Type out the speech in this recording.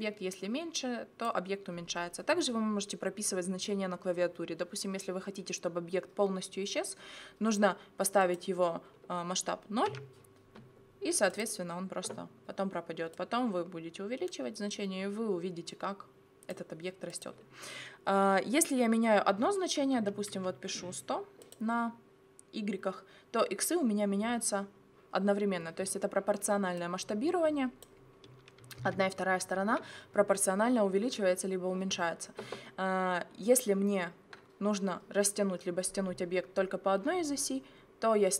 объект, если меньше, то объект уменьшается. Также вы можете прописывать значения на клавиатуре. Допустим, если вы хотите, чтобы объект полностью исчез, нужно поставить его масштаб 0, и, соответственно, он просто потом пропадет. Потом вы будете увеличивать значение, и вы увидите, как этот объект растет. Если я меняю одно значение, допустим, вот пишу 100 на y, то иксы у меня меняются одновременно. То есть это пропорциональное масштабирование. Одна и вторая сторона пропорционально увеличивается либо уменьшается. Если мне нужно растянуть либо стянуть объект только по одной из осей, то я